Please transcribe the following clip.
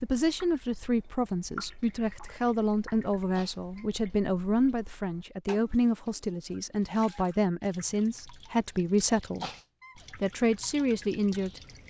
The position of the three provinces, Utrecht, Gelderland and Overyssel, which had been overrun by the French at the opening of hostilities and held by them ever since, had to be resettled. Their trade seriously injured,